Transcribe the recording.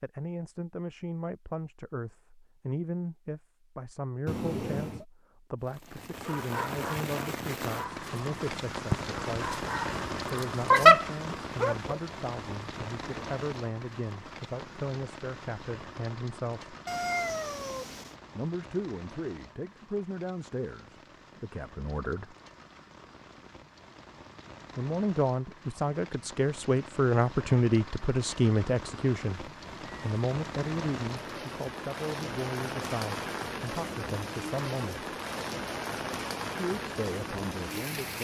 At any instant the machine might plunge to Earth, and even if, by some miracle of chance, the Black could succeed in rising above the treetops and make a successful flight, there was not one chance in 100,000 that he could ever land again without killing his spare captive and himself. Numbers 2 and 3, take the prisoner downstairs, the captain ordered. When morning dawned, Usanga could scarce wait for an opportunity to put his scheme into execution. In the moment that he had eaten, he called several of his warriors aside and talked with them for some moments. Each day upon the Atlantic